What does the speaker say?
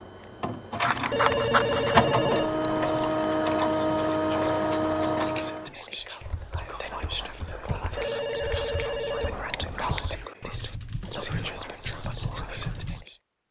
(no speech)